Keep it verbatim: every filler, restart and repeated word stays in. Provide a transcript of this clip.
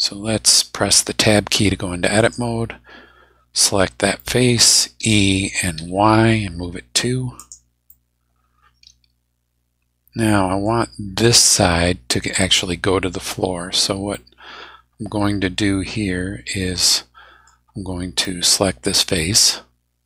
So let's press the Tab key to go into edit mode. Select that face, E and Y, and move it two. Now I want this side to actually go to the floor. So what I'm going to do here is I'm going to select this face,